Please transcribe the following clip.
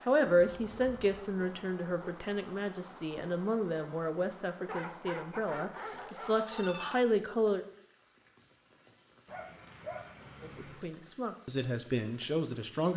However, he sent gifts in return to Her Britannic Majesty, and among them were a West African state umbrella, a selection of highly coloured Queen to smoke. As it has been, shows that a stronger